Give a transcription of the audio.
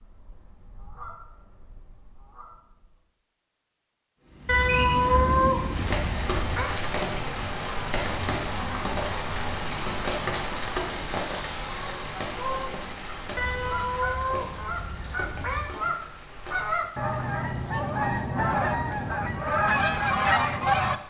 (no speech)